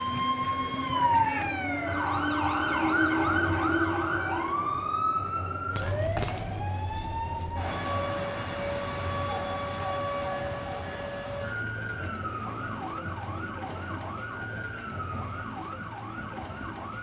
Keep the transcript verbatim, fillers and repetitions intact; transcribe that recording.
(no speech)